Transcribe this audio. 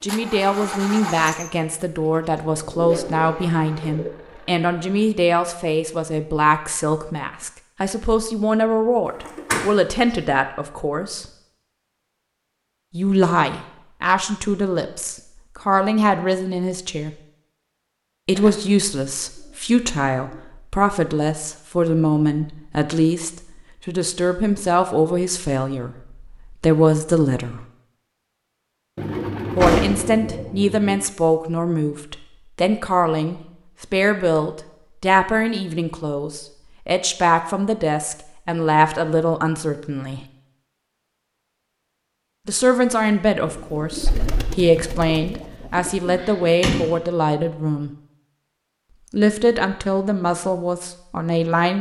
Jimmie Dale was leaning back against the door that was closed now behind him, and on Jimmie Dale's face was a black silk mask. "I suppose you want a reward. We'll attend to that, of course." "You lie," ashen to the lips. Carling had risen in his chair. It was useless, futile, profitless, for the moment, at least, to disturb himself over his failure. There was the letter. For an instant, neither man spoke nor moved. Then Carling, spare-built, dapper in evening clothes, edged back from the desk and laughed a little uncertainly. "The servants are in bed, of course," he explained as he led the way toward the lighted room. Lifted until the muzzle was on a line